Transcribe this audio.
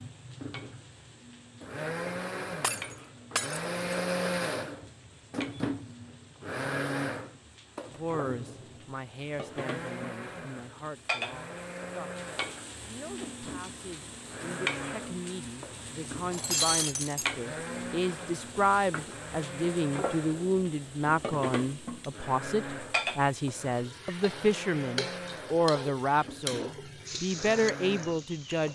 Horrors. My hair stands on end and my heart throbs. You know the passage in which Technete, the concubine of Nestor, is described as giving to the wounded Macon a posset, as he says, of the fisherman or of the rhapsode, be better able to judge